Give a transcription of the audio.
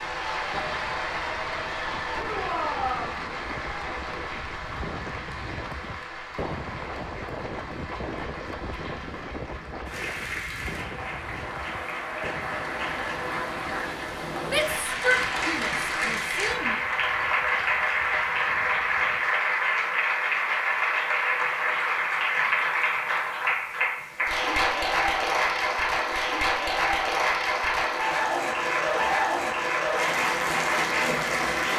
(no speech)